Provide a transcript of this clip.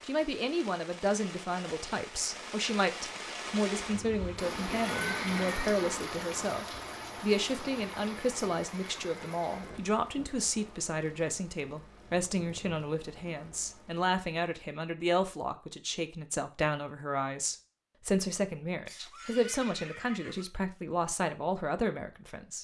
She might be any one of a dozen definable types, or she might, more disconcertingly to her companion, and more perilously to herself, be a shifting and uncrystallized mixture of them all. He dropped into a seat beside her dressing table, resting her chin on her lifted hands, and laughing out at him under the elf lock which had shaken itself down over her eyes. Since her second marriage, has lived so much in the country that she's practically lost sight of all her other American friends.